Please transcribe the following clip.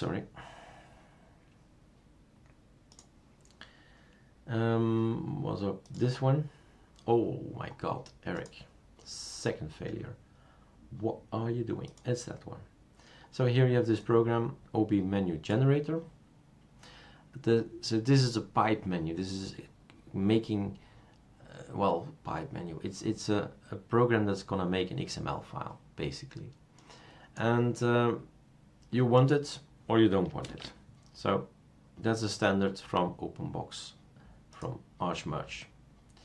Sorry. Was up this one? Oh my god, Eric. Second failure. What are you doing? It's that one. So here you have this program, OB menu generator. So this is a pipe menu. This is making, well, pipe menu. It's a program that's gonna make an XML file, basically. And you want it or you don't want it. So that's a standard from OpenBox, from Archmerge.